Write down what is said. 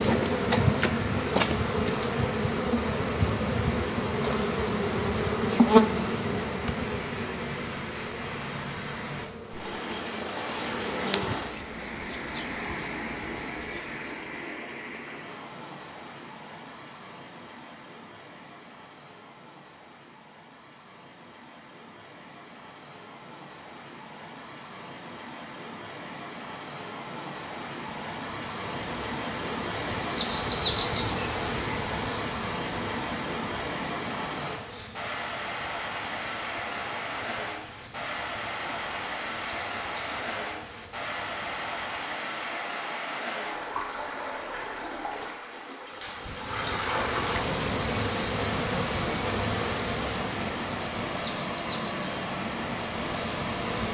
(no speech)